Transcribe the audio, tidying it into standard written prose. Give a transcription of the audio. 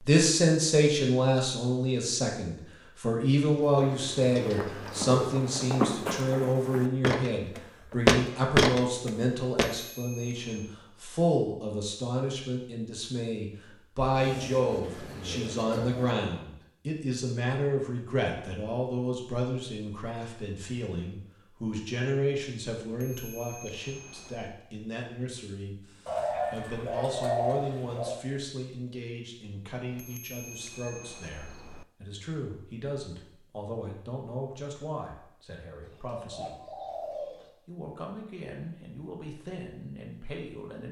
This sensation lasts only a second, for even while you stagger, something seems to turn over in your head, bringing uppermost the mental exclamation, full of astonishment and dismay, "By Jove, she's on the ground." It is a matter of regret that all those brothers in craft and feeling, whose generations have learned to walk a ship's deck in that nursery, have been also more than once fiercely engaged in cutting each other's throats there. It is true, he doesn't, although I don't know just why, said Harry. Prophecy. You will come again, and you will be thin and pale and